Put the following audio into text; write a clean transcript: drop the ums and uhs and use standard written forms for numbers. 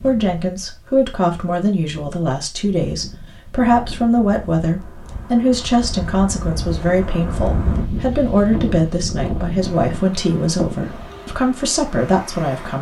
Lord Jenkins, who had coughed more than usual the last 2 days, perhaps from the wet weather, and whose chest in consequence was very painful, had been ordered to bed this night by his wife when tea was over. "I've come for supper, that's what I've come